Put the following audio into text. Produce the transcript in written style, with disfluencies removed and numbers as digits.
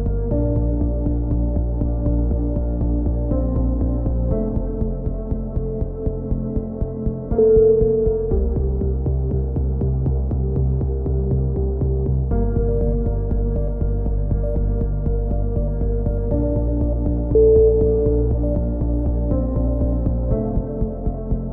(no speech)